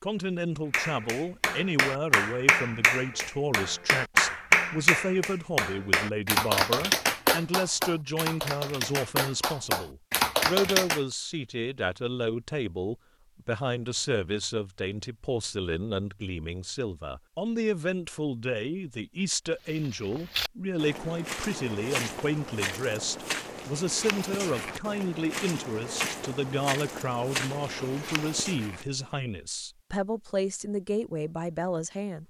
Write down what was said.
Continental travel, anywhere away from the great tourist tracks, was a favoured hobby with Lady Barbara, and Lester joined her as often as possible. Rhoda was seated at a low table, behind a service of dainty porcelain and gleaming silver. On the eventful day, the Easter angel, really quite prettily and quaintly dressed, was a centre of kindly interest to the gala crowd marshalled to receive His Highness. Pebble placed in the gateway by Bella's hand.